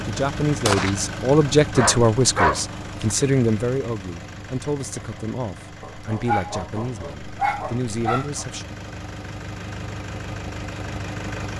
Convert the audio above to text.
The Japanese ladies all objected to our whiskers, considering them very ugly, and told us to cut them off and be like Japanese men. The New Zealanders have